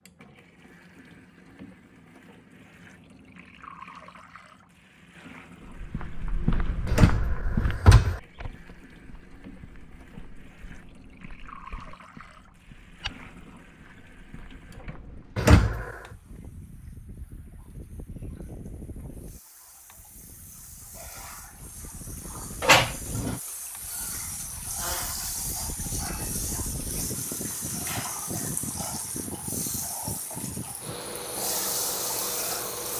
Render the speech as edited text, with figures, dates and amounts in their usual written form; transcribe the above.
(no speech)